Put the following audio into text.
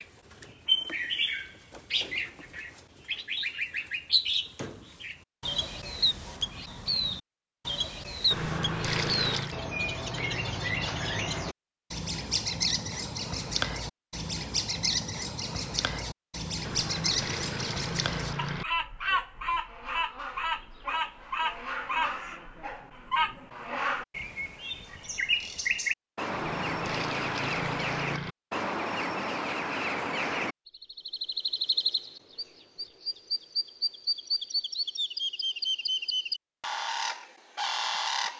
(no speech)